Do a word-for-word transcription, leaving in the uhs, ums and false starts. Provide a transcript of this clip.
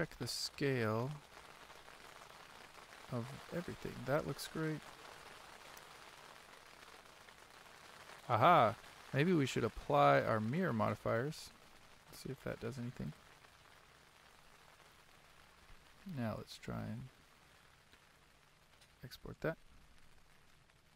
check the scale of everything. That looks great. Aha! Maybe we should apply our mirror modifiers. Let's see if that does anything. Now let's try and export that.